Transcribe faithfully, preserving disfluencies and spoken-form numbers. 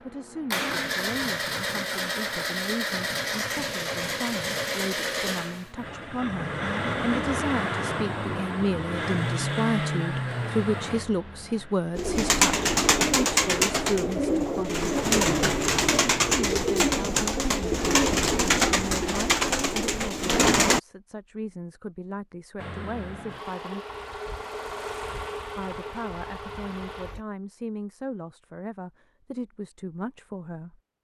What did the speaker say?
But as soon as the miscellaneous one, something deeper than reason and subtler than science, laid its benumbing touch upon her, and the desire to speak became merely a dim disquietude, through which his looks, his words, his touch, each rose through Mister Body and feeling. That such reasons could be lightly swept away as if by the, by the power appertaining to a time seeming so lost forever that it was too much for her.